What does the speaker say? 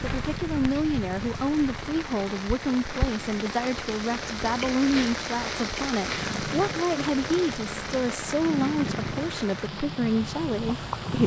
The particular millionaire who owned the freehold of Wickham Place and desired to erect Babylonian flats upon it, what right had he to stir so large a portion of the quivering jelly?